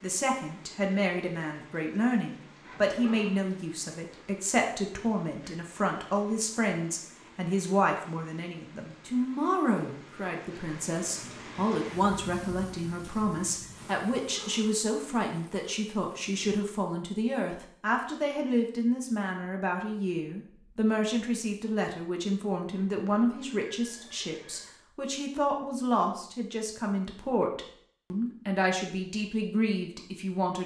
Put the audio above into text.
The second had married a man of great learning, but he made no use of it, except to torment and affront all his friends, and his wife more than any of them. "Tomorrow," cried the princess, all at once recollecting her promise, at which she was so frightened that she thought she should have fallen to the earth. After they had lived in this manner about a year, the merchant received a letter which informed him that one of his richest ships, which he thought was lost, had just come into port, and I should be deeply grieved if you wanted